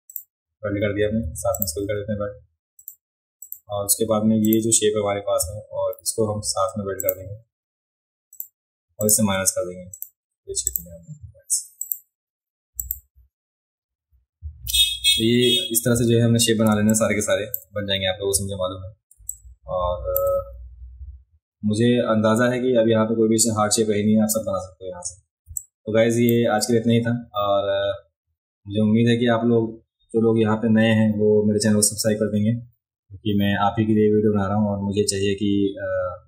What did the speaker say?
बंद कर दिया हमने, साथ में इसको कर देते हैं बंद। और उसके बाद में ये जो शेप है हमारे पास है और इसको हम साथ में बंद कर देंगे और इससे माइनस कर देंगे ये शेप में हमने। तो ये इस तरह से जो है हमने शेप बना लेना, सारे के सारे बन जाएंगे, आप लोगों को मुझे मालूम है। और मुझे अंदाज़ा है कि अब यहाँ पे कोई भी हार्ड शेप है नहीं है, आप सब बना सकते हो यहाँ से। तो गाइज़ ये आज के लिए इतना ही था और मुझे उम्मीद है कि आप लोग जो लोग यहाँ पे नए हैं वो मेरे चैनल को सब्सक्राइब कर देंगे, क्योंकि मैं आप ही के लिए वीडियो बना रहा हूँ और मुझे चाहिए कि